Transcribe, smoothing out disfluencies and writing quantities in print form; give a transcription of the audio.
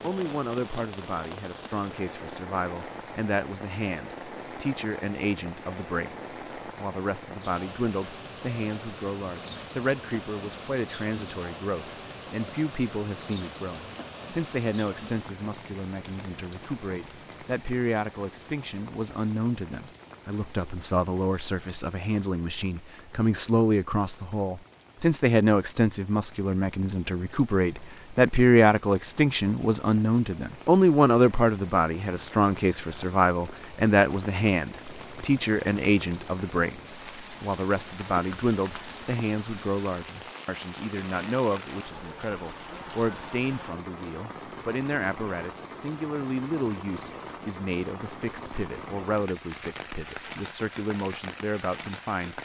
Only one other part of the body had a strong case for survival, and that was the hand, teacher and agent of the brain. While the rest of the body dwindled, the hands would grow larger. The red creeper was quite a transitory growth, and few people have seen it growing. Since they had no extensive muscular mechanism to recuperate, that periodical extinction was unknown to them. I looked up and saw the lower surface of a handling machine coming slowly across the hall. Since they had no extensive muscular mechanism to recuperate, that periodical extinction was unknown to them. Only one other part of the body had a strong case for survival, and that was the hand, teacher and agent of the brain. While the rest of the body dwindled, the hands would grow larger. Martians either not know of, which is incredible, or abstain from the wheel, but in their apparatus singularly little use is made of the fixed pivot, or relatively fixed pivot, with circular motions thereabout confined